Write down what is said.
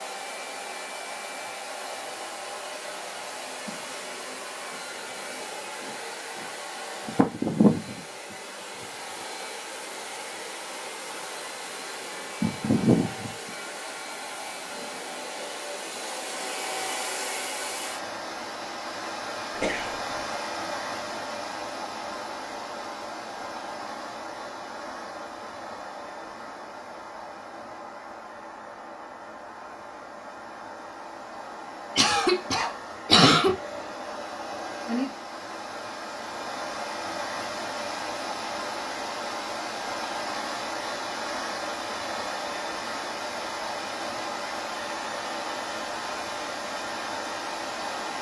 (no speech)